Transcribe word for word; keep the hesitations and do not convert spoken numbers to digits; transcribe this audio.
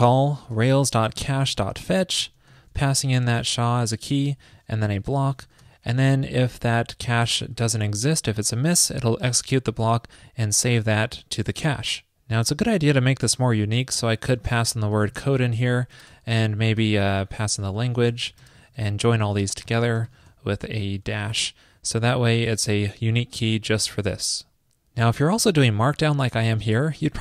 call rails.cache.fetch, passing in that S H A as a key, and then a block. And then if that cache doesn't exist, if it's a miss, it'll execute the block and save that to the cache. Now it's a good idea to make this more unique, so I could pass in the word code in here and maybe uh, pass in the language and join all these together with a dash. So that way it's a unique key just for this. Now if you're also doing Markdown like I am here, you'd